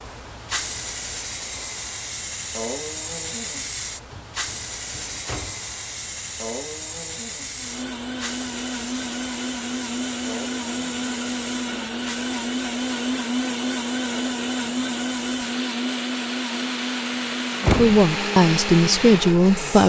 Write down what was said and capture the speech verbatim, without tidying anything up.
Oh. Oh. For what? I asked in the schedule, but